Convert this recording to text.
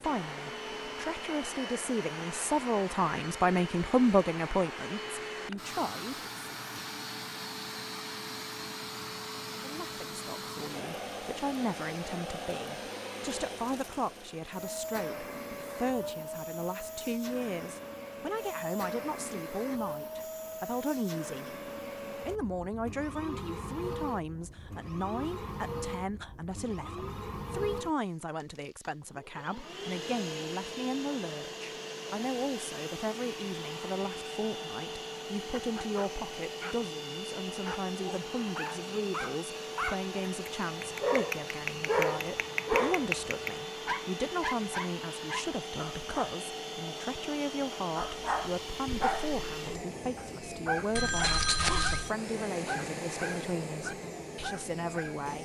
Finally, treacherously deceiving me several times by making humbugging appointments, you tried the laughingstock for me, which I never intend to be. Just at 5 o'clock she had had a stroke, the third she has had in the last 2 years. When I get home I did not sleep all night. I felt uneasy. In the morning I drove round to you 3 times, at 9, at 10 and at 11. 3 times I went to the expense of a cab, and again you left me in the lurch. I know also that every evening for the last fortnight you've put into your pocket dozens and sometimes even hundreds of roubles, playing games of chance with Yevgeny Nikolaevich. But you understood me. You did not answer me as you should have done because, in the treachery of your heart, you had planned beforehand to be faithless to your word of honour and the friendly relations existing between us. Vicious in every way.